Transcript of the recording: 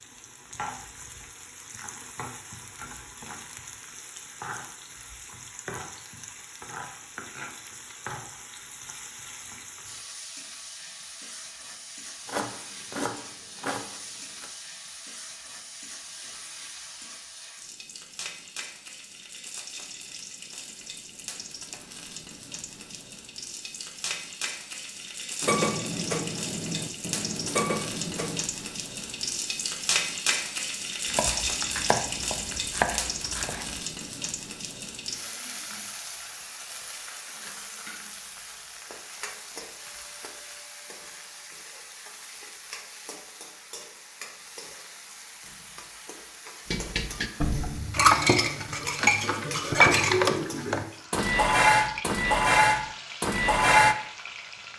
(no speech)